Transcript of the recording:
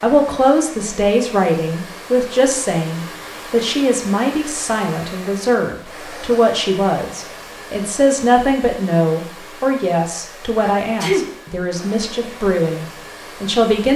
I will close this day's writing with just saying that she is mighty silent and reserved to what she was, and says nothing but no or yes to what I ask. There is mischief brewing, and shall begin